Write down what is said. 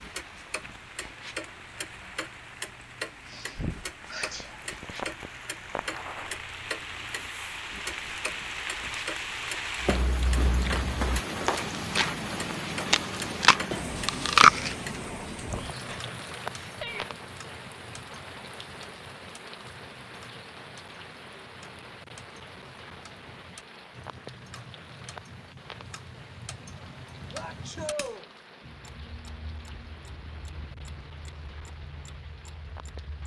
(no speech)